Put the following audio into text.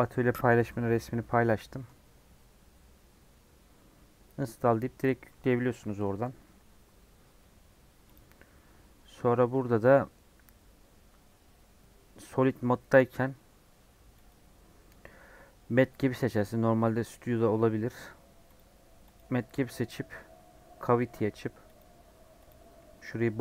Atölye paylaşmanın resmini paylaştım. Install deyip direkt yükleyebiliyorsunuz oradan. Sonra burada da Solid moddayken Matte gibi seçersin. Normalde Studio'da olabilir. Matte gibi seçip Cavity açıp şurayı